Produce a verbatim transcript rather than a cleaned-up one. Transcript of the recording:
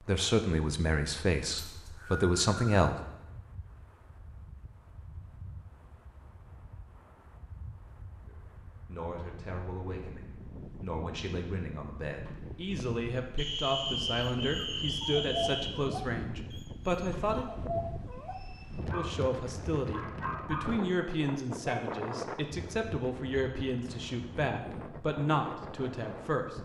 There certainly was Mary's face, but there was something else. Nor at her terrible awakening, nor when she lay grinning on the bed. Easily have picked off this islander. He stood at such close range. But I thought it was a show of hostility. Between Europeans and savages, it's acceptable for Europeans to shoot back, but not to attack first.